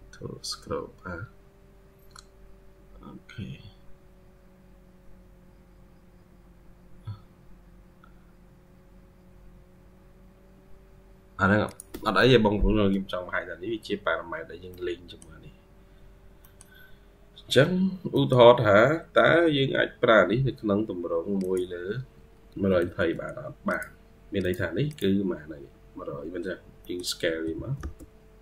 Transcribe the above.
to scroll back. Okay. Ở đây giờ bông cũng là nghiêm trọng hay là nếu chia bài mày đã dừng lên cho mà này chẳng ưu thọ hả ta dương ạch ra đi thì nâng tùm rộng mùi lửa mà rồi thầy bà đó bà bên đây thả đấy cứ mà này mà rồi bên đây dương scary mà